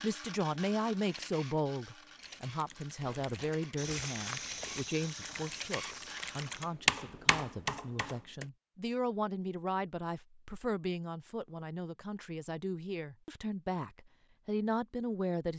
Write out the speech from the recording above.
"Mr. John, may I make so bold?" And Hopkins held out a very dirty hand, which James of course took, unconscious of the cause of this new affection. "The Earl wanted me to ride, but I prefer being on foot when I know the country, as I do here." He would have turned back had he not been aware that